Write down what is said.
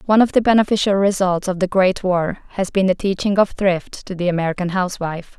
One of the beneficial results of the Great War has been the teaching of thrift to the American housewife.